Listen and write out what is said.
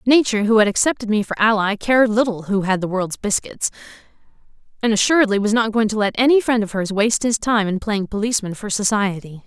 Nature, who had accepted me for ally, cared little who had the world's biscuits, and assuredly was not going to let any friend of hers waste his time in playing policeman for society.